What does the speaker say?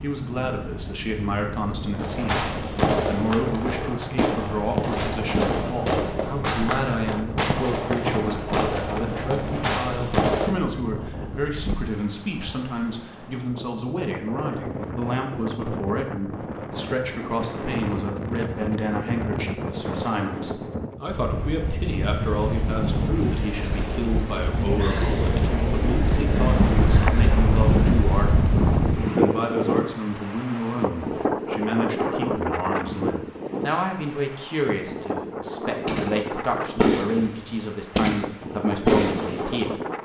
He was glad of this, as she admired Conniston at sea, and moreover wished to escape from her awkward position at the hall. "How glad I am that the poor creature was brought after that dreadful trial. Criminals who are very secretive in speech sometimes give themselves away in writing." The lamp was before it, and stretched across the pane was a red bandana handkerchief of Sir Simon's. "I thought it would be a pity, after all he passed through, that he should be killed by a bow or bullet. But once he thought he was making love too ardently, and by those arts known to women alone, she managed to keep him at arm's length." Now I have been very curious to inspect the late productions wherein beauties of this kind have most prominently appeared.